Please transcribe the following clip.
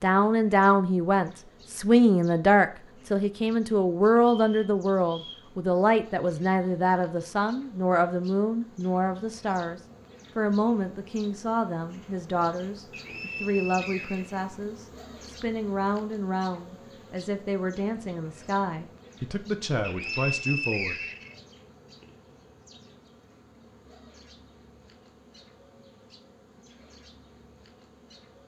Down and down he went, swinging in the dark, till he came into a world under the world, with a light that was neither that of the sun, nor of the moon, nor of the stars. For a moment the king saw them, his daughters, the 3 lovely princesses, spinning round and round, as if they were dancing in the sky. He took the chair which Bryce drew forward.